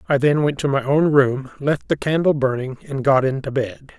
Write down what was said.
I then went to my own room, left the candle burning, and got into bed.